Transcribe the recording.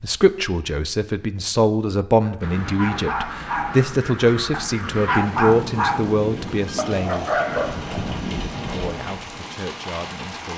The scriptural Joseph had been sold as a bondman into Egypt. This little Joseph seemed to have been brought into the world to be a slave. The kidney-needed boy out of the churchyard and into the